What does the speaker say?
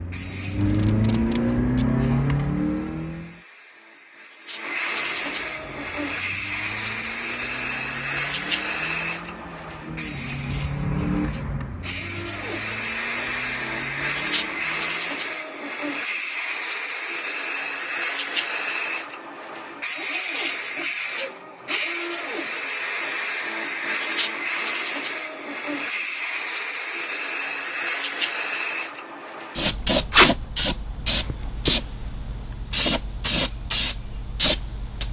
(no speech)